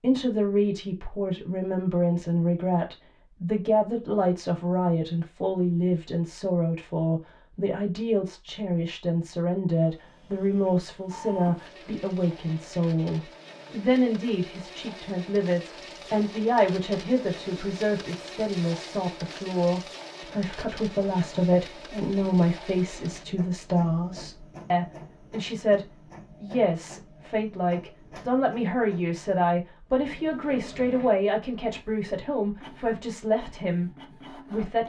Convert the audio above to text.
Into the reed he poured remembrance and regret, the gathered lights of riot and folly lived and sorrowed for, the ideals cherished and surrendered, the remorseful sinner, the awakened soul. Then indeed his cheek turned livid, and the eye which had hitherto preserved its steadiness sought the floor. I've cut with the last of it, and now my face is to the stars. She said, yes, faint-like. Don't let me hurry you, said I, but if you agree straight away I can catch Bruce at home, for I've just left him. With that